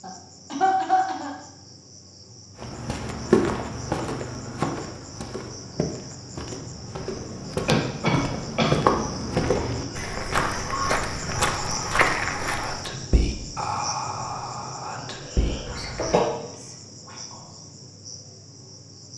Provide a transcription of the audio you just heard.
(no speech)